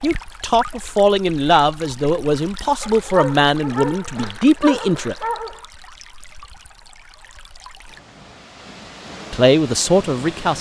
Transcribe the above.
You talk of falling in love as though it was impossible for a man and woman to be deeply interested. Play with a sort of recalcitrance.